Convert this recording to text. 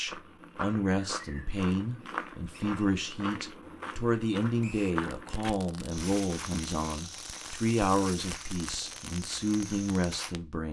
unrest and pain and feverish heat. Toward the ending day, a calm and lull comes on, 3 hours of peace and soothing rest of brain.